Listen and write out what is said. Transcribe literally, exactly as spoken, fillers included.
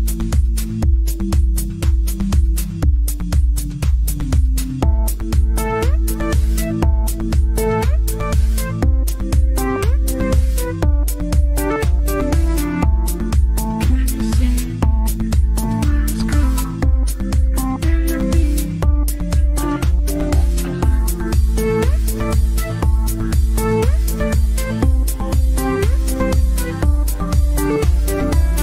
(no speech)